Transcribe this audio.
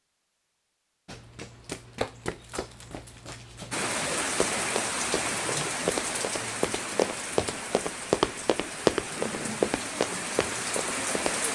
(no speech)